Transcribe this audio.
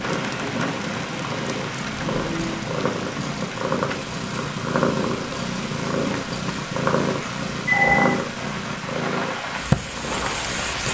(no speech)